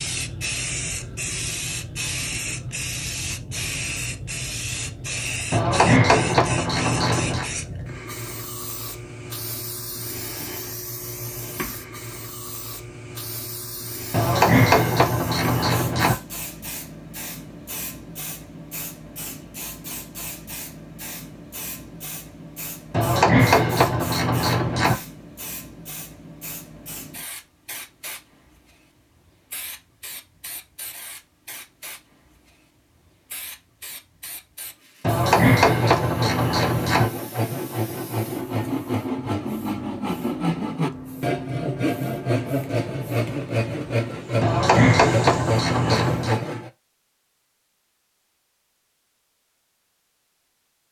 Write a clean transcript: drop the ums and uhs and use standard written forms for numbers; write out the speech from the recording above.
(no speech)